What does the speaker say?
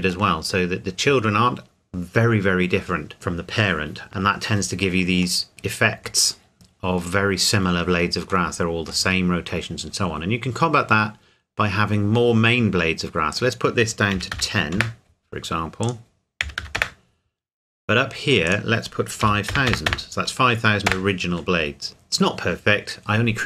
as well, so that the children aren't very, very different from the parent, and that tends to give you these effects of very similar blades of grass. They're all the same rotations and so on, and you can combat that by having more main blades of grass. So let's put this down to 10, for example. But up here, let's put 5,000. So that's 5,000 original blades. It's not perfect. I only